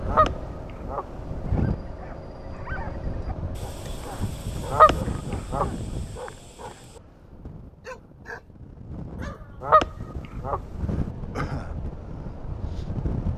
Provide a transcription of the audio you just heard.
(no speech)